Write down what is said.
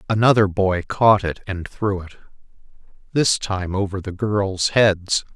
Another boy caught it and threw it, this time over the girls' heads.